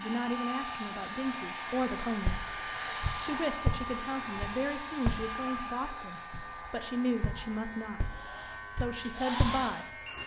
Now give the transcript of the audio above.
did not even ask him about Dinky or the pony. She wished that she could tell him that very soon she was going to Boston, but she knew that she must not. So she said goodbye